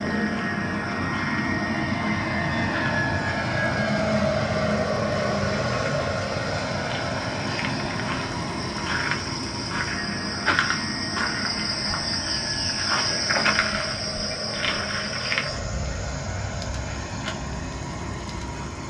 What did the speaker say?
(no speech)